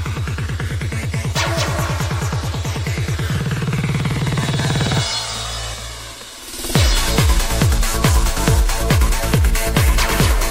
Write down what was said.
(no speech)